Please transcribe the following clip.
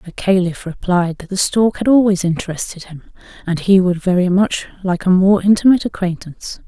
The Caliph replied that the stork had always interested him, and he would very much like a more intimate acquaintance.